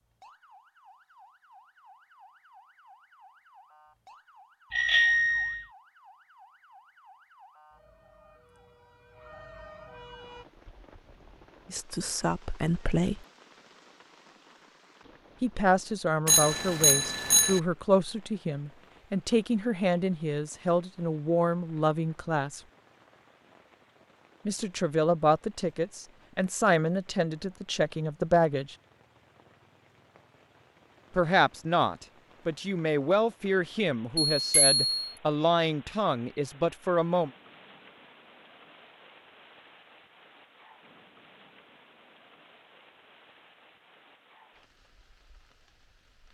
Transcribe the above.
Is to sup and play. He passed his arm about her waist, drew her closer to him, and taking her hand in his, held it in a warm, loving clasp. Mr. Travilla bought the tickets, and Simon attended to the checking of the baggage. Perhaps not, but you may well fear him who has said, "A lying tongue is but for a moment."